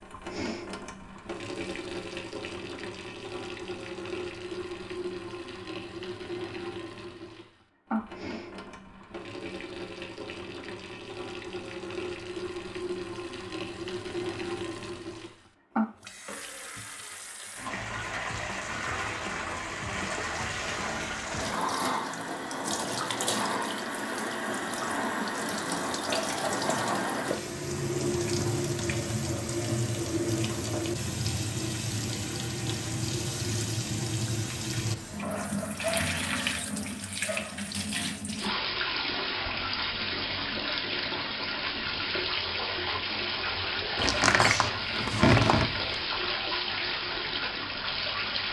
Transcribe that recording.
(no speech)